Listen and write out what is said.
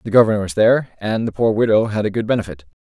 The governor was there, and the poor widow had a good benefit.